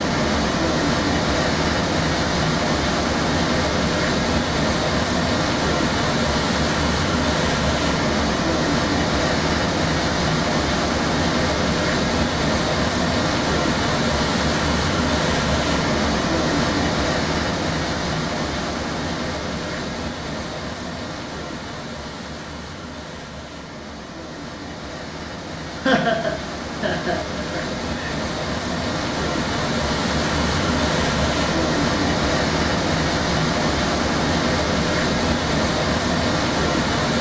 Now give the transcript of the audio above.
(no speech)